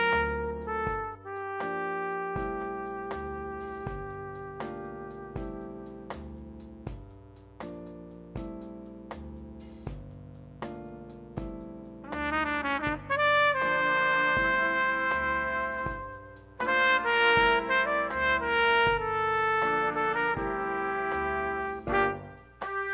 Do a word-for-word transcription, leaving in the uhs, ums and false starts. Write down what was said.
(no speech)